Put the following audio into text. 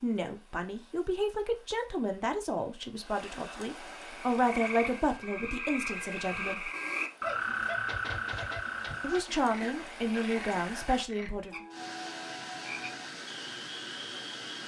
No, Bunny, you'll behave like a gentleman, that is all, she responded haughtily. Or rather, like a butler with the instincts of a gentleman. It was charming, in her new gown, specially imported